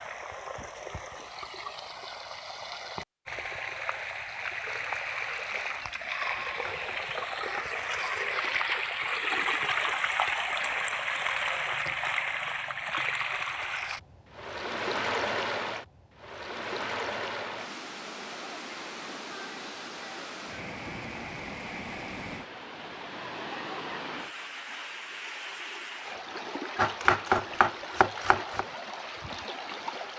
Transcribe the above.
(no speech)